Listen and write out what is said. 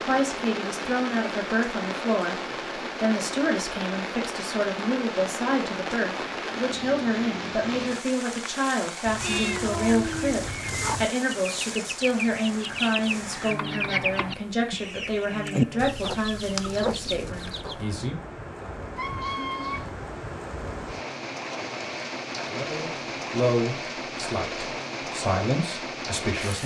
Twice Katie was thrown out of her berth on the floor. Then the stewardess came and fixed a sort of movable side to the berth, which held her in, but made her feel like a child fastened into a railed crib. At intervals she could still hear Amy crying and scolding her mother, and conjectured that they were having a dreadful time of it in the other stateroom. Easy. Low, slight. Silence, suspicious.